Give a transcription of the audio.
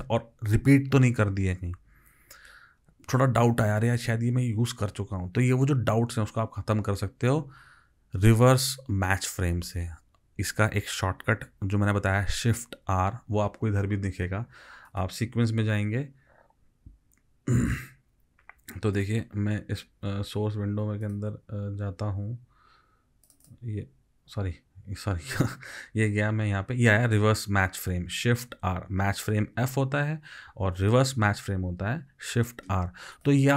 और रिपीट तो नहीं कर दिया कहीं, थोड़ा डाउट आया, यार शायद ये मैं यूज़ कर चुका हूँ, तो ये वो जो डाउट्स हैं उसको आप ख़त्म कर सकते हो रिवर्स मैच फ्रेम से। इसका एक शॉर्टकट जो मैंने बताया Shift R, वो आपको इधर भी दिखेगा। आप सीक्वेंस में जाएंगे तो देखिए मैं इस सोर्स विंडो में के अंदर जाता हूँ, ये सॉरी ये गया मैं यहाँ पे, ये आया reverse match frame Shift R। Match frame F होता है और रिवर्स मैच फ्रेम होता है Shift R। तो ये